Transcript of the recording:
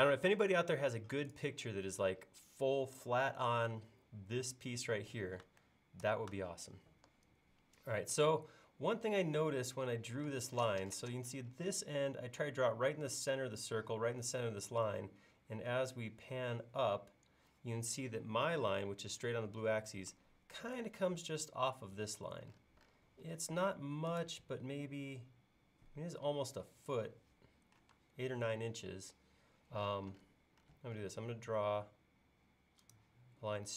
I don't know if anybody out there has a good picture that is like full flat on this piece right here. That would be awesome. All right, so one thing I noticed when I drew this line, so you can see this end, I try to draw it right in the center of the circle, right in the center of this line, and as we pan up, you can see that my line, which is straight on the blue axis, kind of comes just off of this line. It's not much, but maybe, it is almost a foot, 8 or 9 inches. I'm gonna do this, I'm gonna draw a line